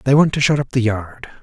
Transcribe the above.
They want to shut up the yard,